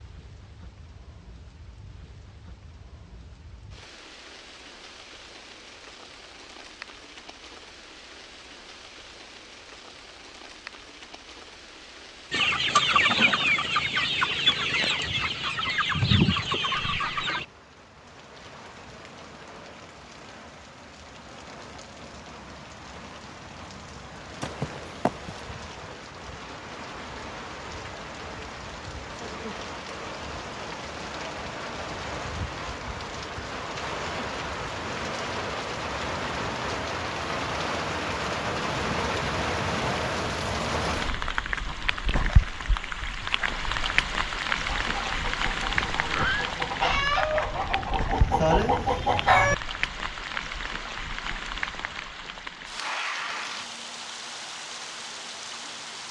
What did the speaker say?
(no speech)